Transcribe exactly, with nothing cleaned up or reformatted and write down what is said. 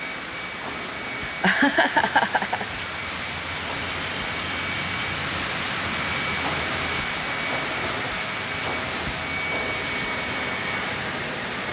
(no speech)